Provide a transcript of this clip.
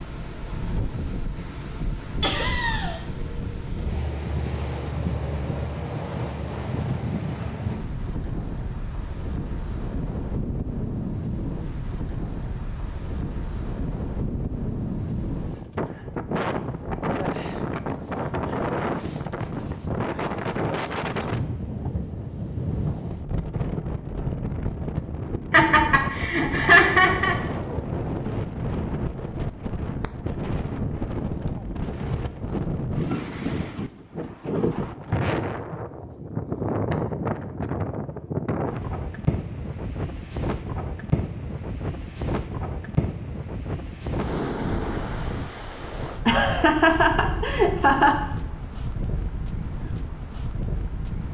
(no speech)